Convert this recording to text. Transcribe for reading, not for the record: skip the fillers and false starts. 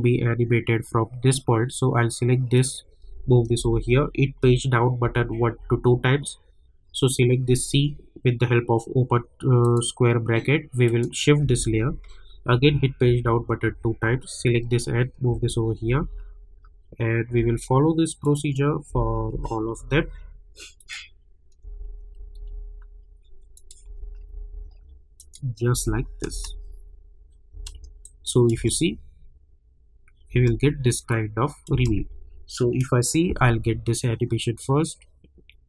be animated from this point. So I'll select this, move this over here, hit page down button 1 to 2 times. So select this C with the help of open square bracket. We will shift this layer, again hit page down button 2 times, select this and move this over here, and we will follow this procedure for all of them. Just like this. So if you see, you will get this kind of reveal. So if I see, I'll get this animation first,